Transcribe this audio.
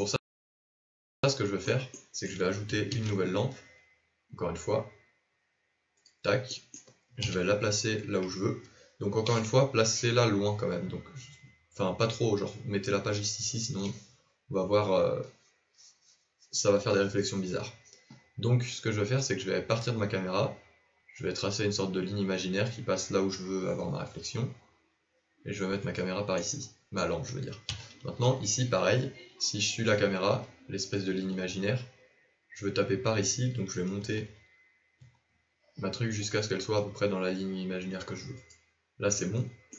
Pour ça, ce que je vais faire, c'est que je vais ajouter une nouvelle lampe. Encore une fois, tac, je vais la placer là où je veux. Donc encore une fois, placez-la loin quand même. Donc, enfin, pas trop, genre mettez la page ici, sinon on va voir, ça va faire des réflexions bizarres. Donc ce que je vais faire, c'est que je vais partir de ma caméra, je vais tracer une sorte de ligne imaginaire qui passe là où je veux avoir ma réflexion. Et je vais mettre ma caméra par ici, ma lampe je veux dire. Maintenant ici pareil, si je suis la caméra, l'espèce de ligne imaginaire, je veux taper par ici, donc je vais monter ma truc jusqu'à ce qu'elle soit à peu près dans la ligne imaginaire que je veux. Là c'est bon.